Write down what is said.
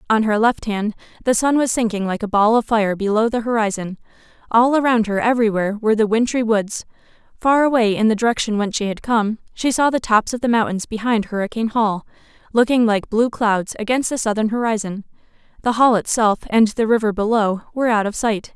On her left hand, the sun was sinking like a ball of fire below the horizon. All around her, everywhere, were the wintry woods. Far away in the direction whence she had come, she saw the tops of the mountains behind Hurricane Hall, looking like blue clouds against the southern horizon. The hall itself and the river below were out of sight.